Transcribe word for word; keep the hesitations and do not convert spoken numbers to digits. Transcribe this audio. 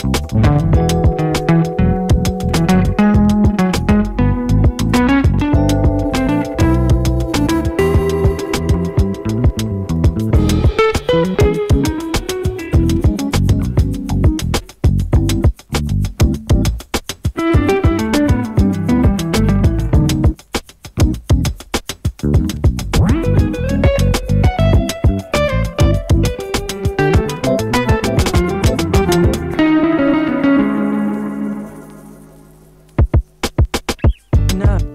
(no speech)